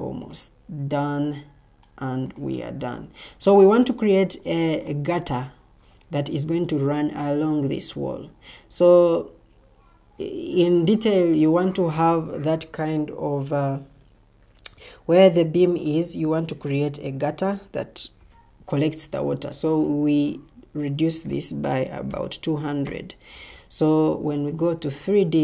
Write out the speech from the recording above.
almost done, and we are done. So we want to create a gutter that is going to run along this wall. So in detail, you want to have that kind of where the beam is, you want to create a gutter that collects the water. So we reduce this by about 200. So when we go to 3D,